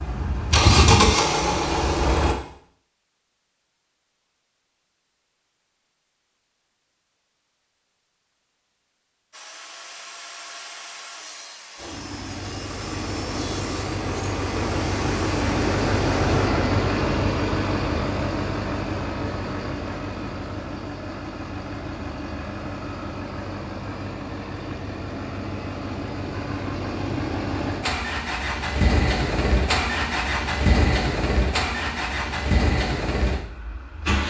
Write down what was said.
(no speech)